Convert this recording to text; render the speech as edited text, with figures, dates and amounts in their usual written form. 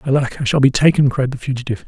Alack, I shall be taken, cried the fugitive.